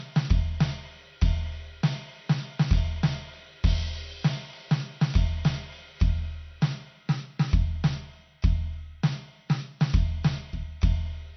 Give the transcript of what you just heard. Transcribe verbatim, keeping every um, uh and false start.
(no speech)